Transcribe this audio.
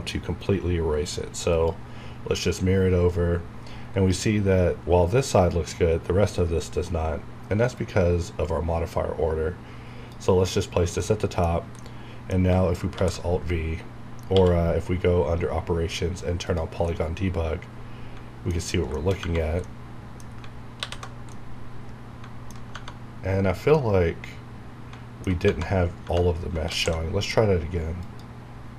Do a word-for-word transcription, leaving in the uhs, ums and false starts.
to completely erase it. So let's just mirror it over, and we see that while this side looks good, the rest of this does not, and that's because of our modifier order. So let's just place this at the top, and now if we press Alt V, or uh, if we go under operations and turn on polygon debug, we can see what we're looking at. And I feel like we didn't have all of the mesh showing. Let's try that again.